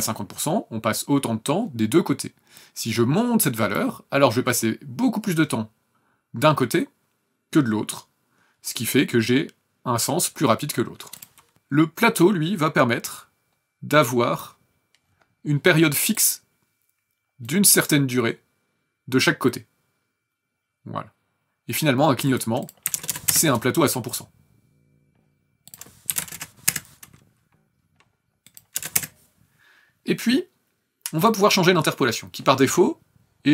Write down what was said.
50%, on passe autant de temps des deux côtés. Si je monte cette valeur, alors je vais passer beaucoup plus de temps d'un côté que de l'autre, ce qui fait que j'ai un sens plus rapide que l'autre. Le plateau, lui, va permettre d'avoir une période fixe d'une certaine durée de chaque côté. Voilà. Et finalement, un clignotement, c'est un plateau à 100%. Et puis, on va pouvoir changer l'interpolation, qui par défaut